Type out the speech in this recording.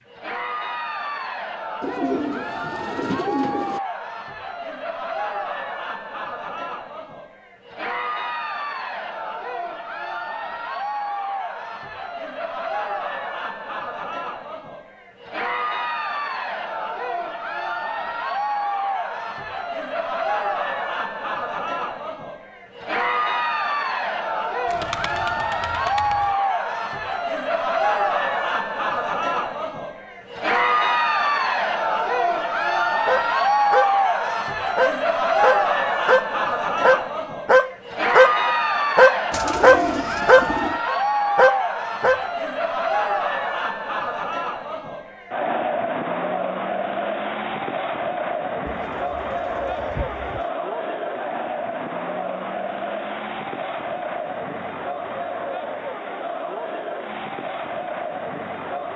(no speech)